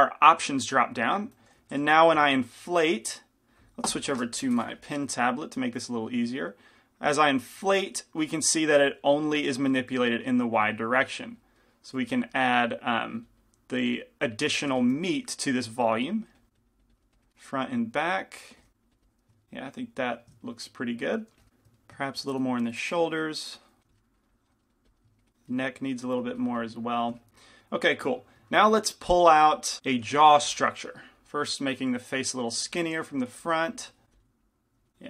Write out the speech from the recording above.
our options drop down. And now when I inflate, let's switch over to my pen tablet to make this a little easier. As I inflate, we can see that it only is manipulated in the Y direction. So we can add the additional meat to this volume, front and back. Yeah, I think that looks pretty good. Perhaps a little more in the shoulders. Neck needs a little bit more as well. Okay, cool. Now let's pull out a jaw structure. First, making the face a little skinnier from the front. Yeah,